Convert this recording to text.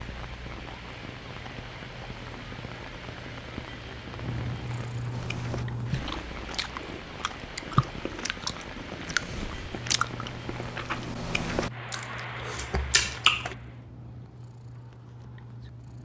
(no speech)